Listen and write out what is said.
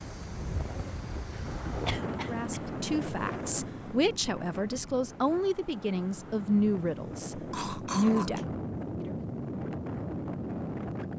Grasped two facts, which, however, disclose only the beginnings of new riddles. New